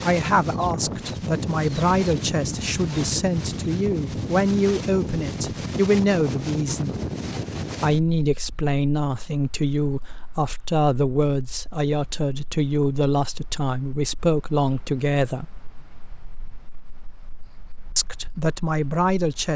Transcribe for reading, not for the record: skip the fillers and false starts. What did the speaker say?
I have asked that my bridal chest should be sent to you. When you open it, you will know the reason. I need explain nothing to you after the words I uttered to you the last time we spoke long together. Asked that my bridal chest